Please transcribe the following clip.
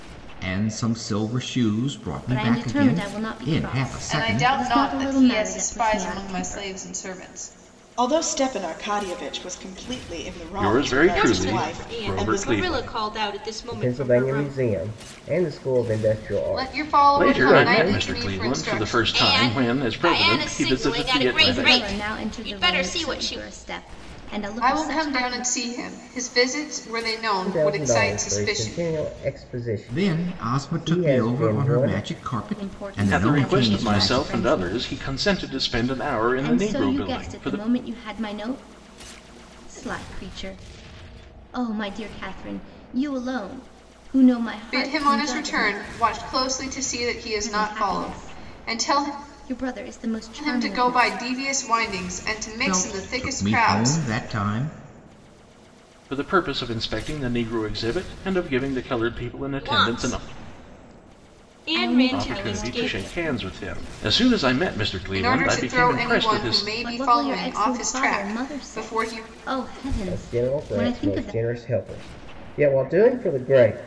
And some silver shoes brought me back again in half a second. And I doubt not that he has his spies among my slaves and servants. Although Stepan Arkadyevich was completely in the wrong, yours very truly, Robert Cleveland. Called out at this moment. The Pennsylvania Museum and the School of Industrial Arts. Let your followers later, I met Mr. Cleveland for the first time when, as president, he visited the Atlanta. You'd better see what she was. I will come down and see him. His visits, were they known, would excite suspicion. Then Ozma took me over on her magic carpet, and at the request of myself and others, he consented to spend an hour in the Negro building. For the moment you had my note? Sly creature. Oh, my dear Catherine, you alone, who know my heart. Bid him on his return, watch closely to see that he is not followed, and tell him your brother is the most charming. Him to go by devious windings and to mix in the thickest crowds. That time. For the purpose of inspecting the Negro exhibit and of giving the colored people in attendance an opportunity to shake hands with him. As soon as I met Mr. Cleveland, I became impressed with his. May be following off his track before he. Oh heavens! General Grant's most generous helper. Yet while doing for the great,